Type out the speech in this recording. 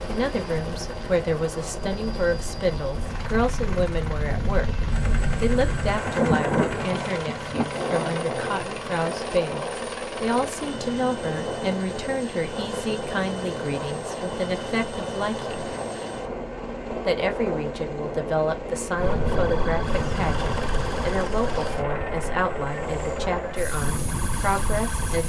In other rooms, where there was a stunning row of spindles, girls and women were at work. They looked after Lila and her nephew from under cotton frowsed veils. They all seemed to know her, and returned her easy, kindly greetings with an effect of liking that every region will develop the silent photographic pageant in a local form as outlined in the chapter on Progress and